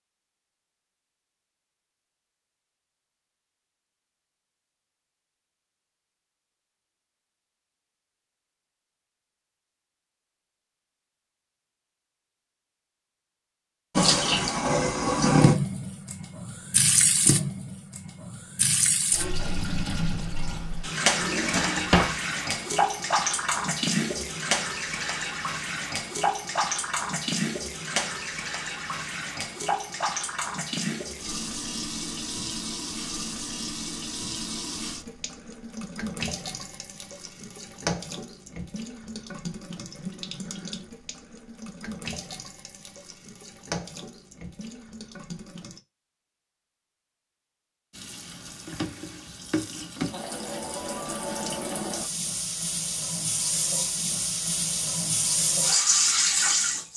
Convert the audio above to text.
(no speech)